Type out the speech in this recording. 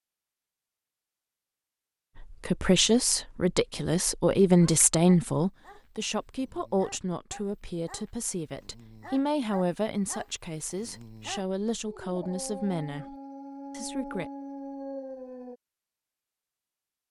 Capricious, ridiculous, or even disdainful, the shopkeeper ought not to appear to perceive it. He may, however, in such cases, show a little coldness of manner. His regret